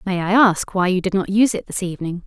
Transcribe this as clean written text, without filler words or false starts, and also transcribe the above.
May I ask why you did not use it this evening?